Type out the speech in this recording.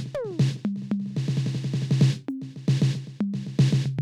(no speech)